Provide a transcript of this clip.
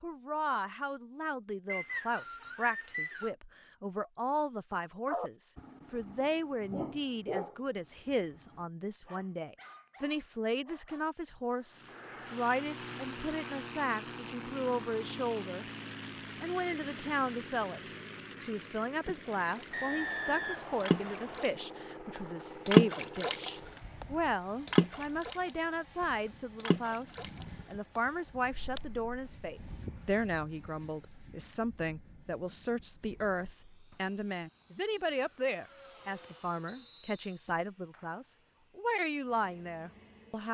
Hurrah! How loudly Little Klaus cracked his whip over all the 5 horses, for they were indeed as good as his on this one day. Then he flayed the skin off his horse, dried it, and put it in a sack which he threw over his shoulder, and went into the town to sell it. He was filling up his glass while he stuck his fork into the fish, which was his favourite dish. "Well, I must lie down outside," said Little Klaus, and the farmer's wife shut the door in his face. "There now," he grumbled, "is something that will search the earth and a man." "Is anybody up there?" asked the farmer, catching sight of Little Klaus. "Why are you lying there?"